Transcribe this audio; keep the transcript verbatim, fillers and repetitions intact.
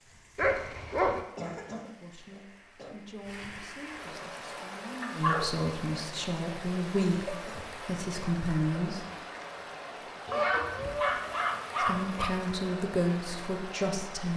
He observed Mister Sharp with a wink at his companions. Some encounter with the ghost for just ten